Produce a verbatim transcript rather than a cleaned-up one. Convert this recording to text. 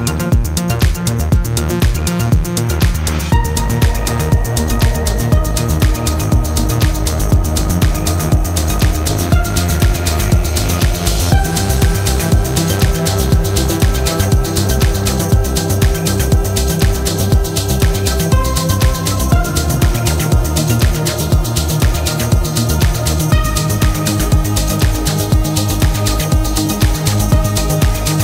(no speech)